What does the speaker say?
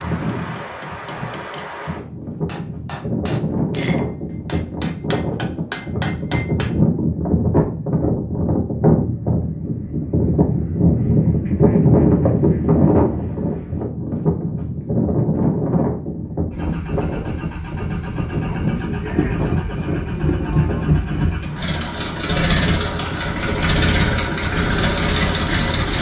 (no speech)